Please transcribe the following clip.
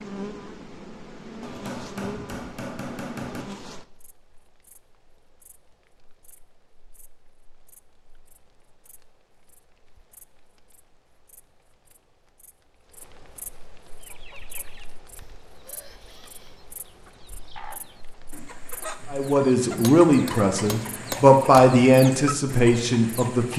What is really present, but by the anticipation of the future.